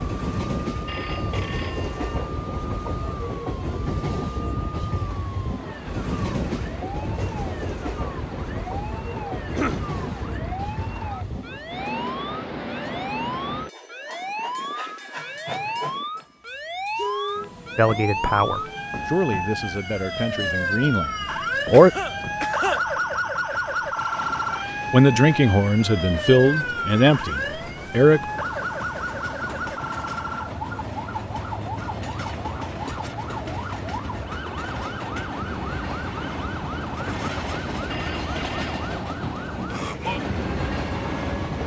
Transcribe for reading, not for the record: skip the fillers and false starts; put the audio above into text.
Delegated power. Surely this is a better country than Greenland. Or when the drinking horns had been filled and emptied, Eric